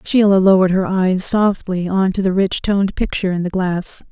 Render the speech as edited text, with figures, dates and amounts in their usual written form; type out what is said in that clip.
Sheila lowered her eyes softly onto the rich-toned picture in the glass.